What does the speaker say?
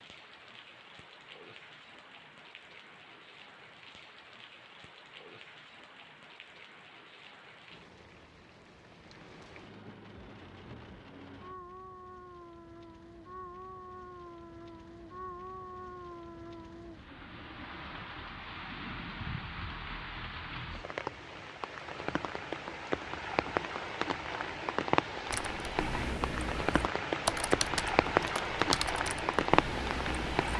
(no speech)